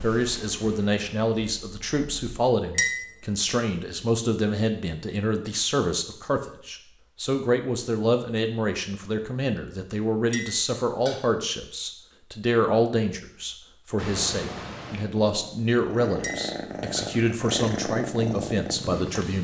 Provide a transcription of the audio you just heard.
Various as were the nationalities of the troops who followed him, constrained as most of them had been to enter the service of Carthage, so great was their love and admiration for their commander that they were ready to suffer all hardships, to dare all dangers, for his sake, and had lost near relatives, executed for some trifling offense by the tribunal.